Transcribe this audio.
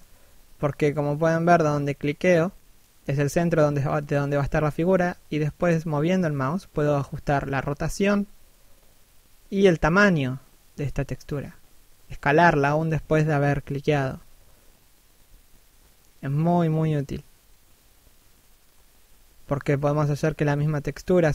porque como pueden ver, donde cliqueo es el centro de donde va a estar la figura, y después moviendo el mouse puedo ajustar la rotación y el tamaño de esta textura, escalarla aún después de haber cliqueado. Es muy útil, porque podemos hacer que la misma textura